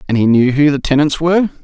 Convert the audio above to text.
and he knew who the tenants were.